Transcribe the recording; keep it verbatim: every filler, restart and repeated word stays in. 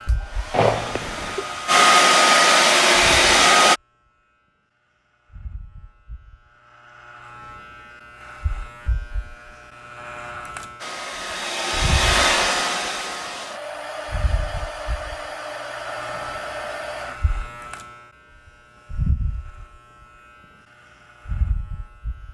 (no speech)